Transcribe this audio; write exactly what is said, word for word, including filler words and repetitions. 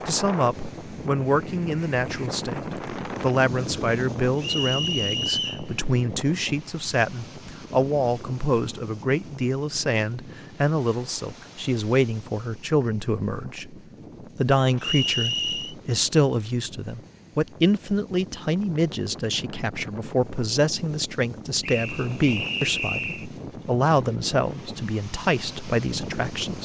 To sum up, when working in the natural state, the labyrinth spider builds around the eggs, between two sheets of satin, a wall composed of a great deal of sand and a little silk. She is waiting for her children to emerge. The dying creature is still of use to them. What infinitely tiny midges does she capture before possessing the strength to stab her bee or spider? Allow themselves to be enticed by these attractions.